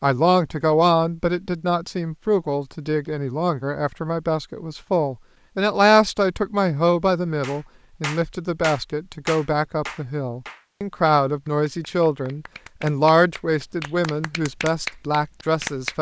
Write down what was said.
I longed to go on, but it did not seem frugal to dig any longer after my basket was full, and at last I took my hoe by the middle and lifted the basket to go back up the hill. A crowd of noisy children and large-waisted women whose best black dresses